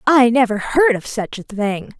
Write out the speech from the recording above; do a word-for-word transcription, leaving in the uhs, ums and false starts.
I never heard of such a thing.